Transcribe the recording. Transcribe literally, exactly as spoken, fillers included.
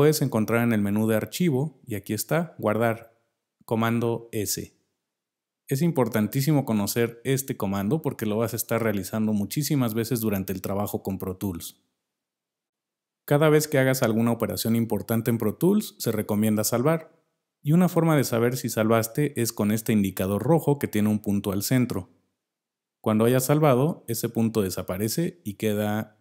puedes encontrar en el menú de archivo y aquí está, guardar, comando S. Es importantísimo conocer este comando porque lo vas a estar realizando muchísimas veces durante el trabajo con Pro Tools. Cada vez que hagas alguna operación importante en Pro Tools, se recomienda salvar. Y una forma de saber si salvaste es con este indicador rojo que tiene un punto al centro. Cuando hayas salvado, ese punto desaparece y queda